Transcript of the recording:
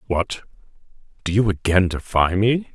What? Do you again defy me?